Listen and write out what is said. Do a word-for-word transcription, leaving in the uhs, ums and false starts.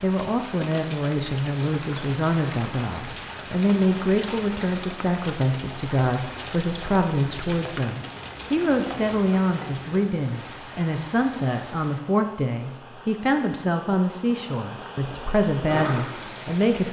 They were also in admiration how Moses was honored by God, and they made grateful returns of sacrifices to God for his providence towards them. He rode steadily on for three days, and at sunset on the fourth day, he found himself on the seashore, with its present badness, and naked